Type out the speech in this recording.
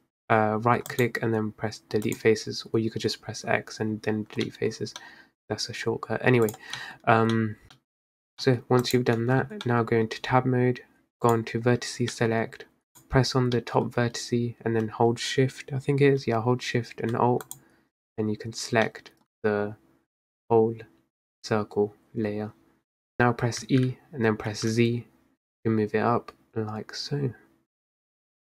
right click and then press delete faces, or you could just press X and then delete faces. That's a shortcut. Anyway, so once you've done that, now go into tab mode, go into vertice select, press on the top vertice and then hold shift, I think it is, yeah, hold shift and alt, and you can select the whole circle layer. Now press E and then press Z to move it up like so.